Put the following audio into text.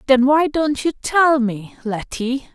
Then why don't you tell me, Letty?